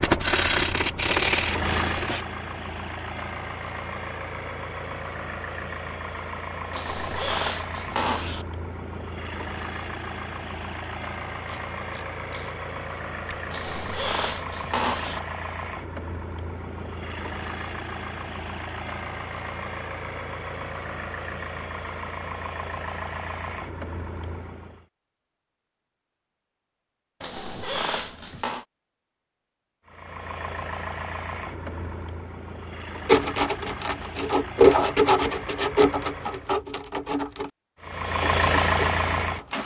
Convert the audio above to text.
(no speech)